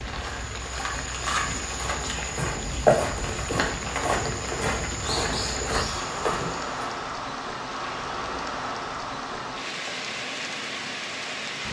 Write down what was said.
(no speech)